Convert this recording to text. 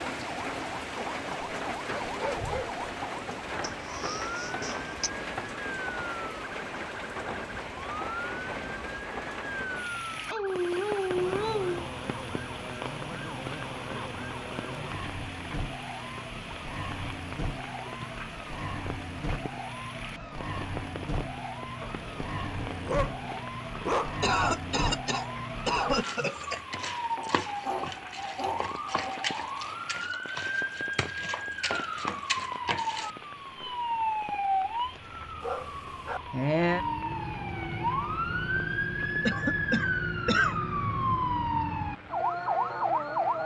(no speech)